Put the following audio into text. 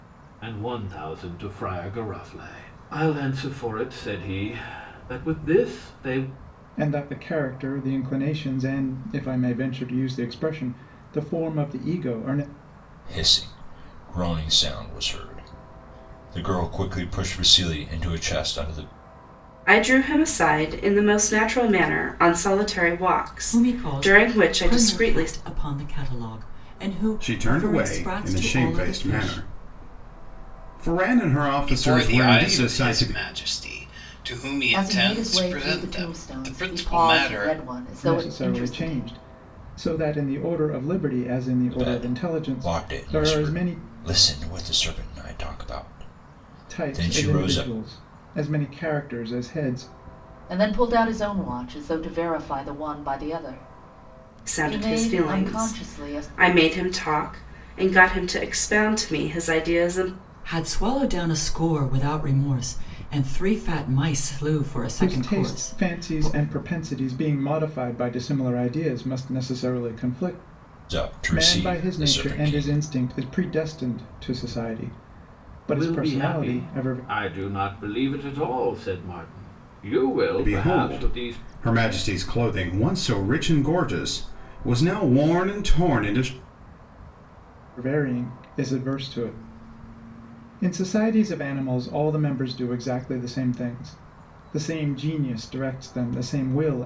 and 1,000 to Friar Giroflee. "I'll answer for it," said he, "that with this they..." And that the character, the inclinations, and, if I may venture to use the expression, the form of the ego are... Hissing, groaning sound was heard. The girl quickly pushed Vasily into a chest under the... I drew him aside in the most natural manner on solitary walks, during which I discreetly... upon the catalogue, and who... She turned away in a shamefaced manner. Ferran and her officers were indeed a sight of Majesty, to whom he intends to present them. The principal matter necessarily changed, so that in the order of liberty as in the order of intelligence, there are as many... Listen to what the serpent and I talk about. Types as individuals, as many characters as heads. And then pulled out his own watch as though to verify the one by the other. Sounded his feelings. I made him talk, and got him to expound to me his ideas of... Had swallowed down a score without remorse, and 3 fat mice flew for a second course. Whose tastes, fancies, and propensities being modified by dissimilar ideas must necessarily conflict. Man by his nature and his instinct is predestined to society, but his personality ever... I do not believe it at all, said Martin. You will, perhaps, with these... Her Majesty's clothing, once so rich and gorgeous, was now worn and torn into... Varying is adverse to it. In societies of animals, all the members do exactly the same things. The same genius directs them, the same will